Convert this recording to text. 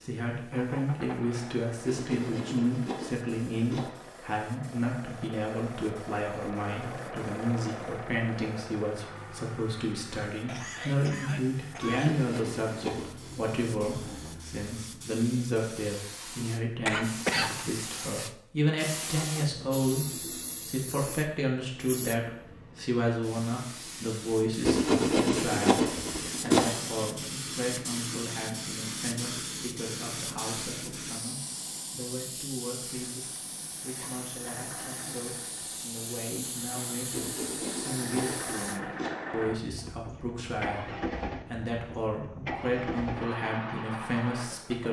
She had apparently wished to assist in June settling in, having not been able to apply her mind to the music or painting she was supposed to study, nor indeed to any other subject whatever, since the means of their inheritance assist her. Even at 10 years old, she perfectly understood that she was one of the boys in the tribe, and that her great uncle had been a famous speaker of the house of Oksana. There were 2 or 3 which martial arts observed in a way now made unbelievable voices of Brookshire, and that her great uncle had been a famous speaker